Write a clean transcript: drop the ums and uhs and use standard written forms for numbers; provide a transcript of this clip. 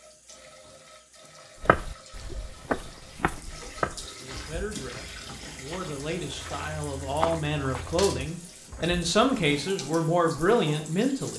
Better dressed, wore the latest style of all manner of clothing, and in some cases were more brilliant mentally.